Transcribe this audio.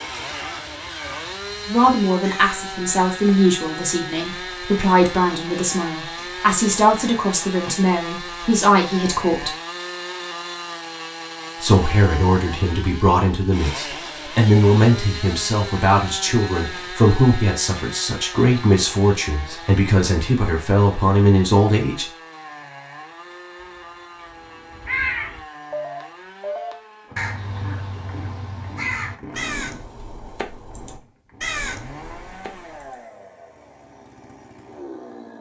"Rather more of an ass of himself than usual this evening," replied Brandon with a smile, as he started across the room to Mary, whose eye he had caught. So Herod ordered him to be brought into the midst, and then lamented himself about his children, from whom he had suffered such great misfortunes, and because Antipater fell upon him in his old age.